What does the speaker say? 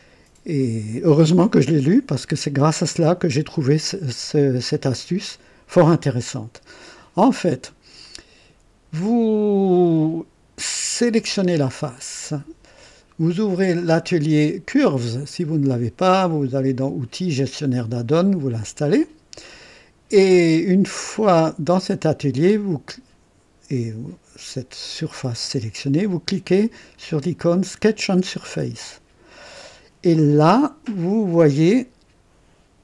Et heureusement que je l'ai lu, parce que c'est grâce à cela que j'ai trouvé cette astuce fort intéressante. En fait, vous sélectionnez la face, vous ouvrez l'atelier Curves, si vous ne l'avez pas, vous allez dans Outils, Gestionnaire d'add-on, vous l'installez, et une fois dans cet atelier, cette surface sélectionnée, vous cliquez sur l'icône Sketch on Surface. Et là, vous voyez